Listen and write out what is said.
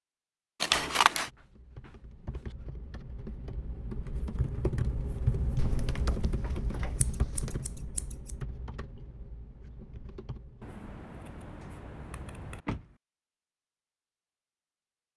(no speech)